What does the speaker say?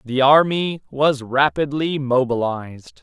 The army was rapidly mobilized.